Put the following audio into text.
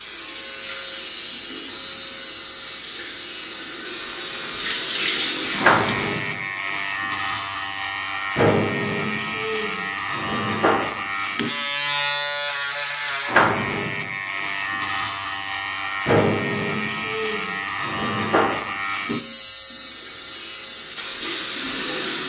(no speech)